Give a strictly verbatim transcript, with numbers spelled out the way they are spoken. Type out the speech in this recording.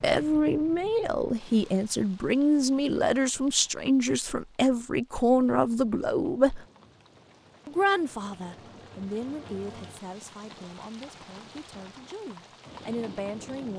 "Every mail," he answered, "brings me letters from strangers from every corner of the globe." "Grandfather!" And then when Edith had satisfied him on this point, he turned to Julia, and in a bantering